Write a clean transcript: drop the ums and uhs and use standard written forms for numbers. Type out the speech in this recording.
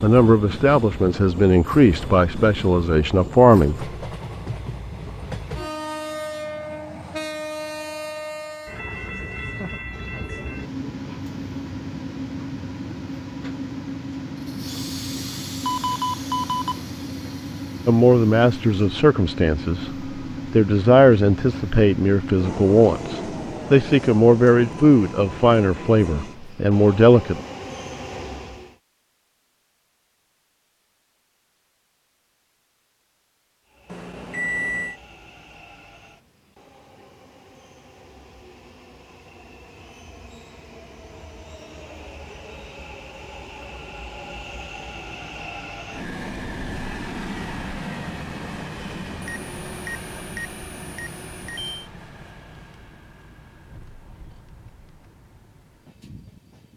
The number of establishments has been increased by specialization of farming. The more the masters of circumstances, their desires anticipate mere physical wants. They seek a more varied food of finer flavor and more delicate.